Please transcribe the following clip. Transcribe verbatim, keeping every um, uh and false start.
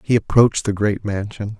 He approached the great mansion.